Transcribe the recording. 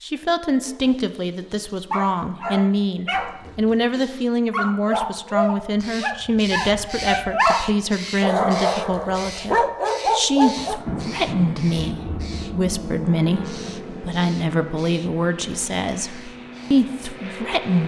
She felt instinctively that this was wrong and mean, and whenever the feeling of remorse was strong within her, she made a desperate effort to please her grim and difficult relative. "She threatened me," whispered Minnie, "but I never believe a word she says. She threatened